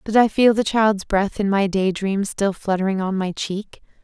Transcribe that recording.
Did I feel the child's breath in my daydream still fluttering on my cheek?